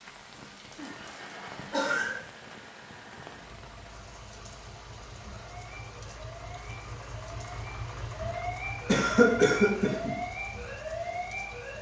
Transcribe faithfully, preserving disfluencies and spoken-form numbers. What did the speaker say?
(no speech)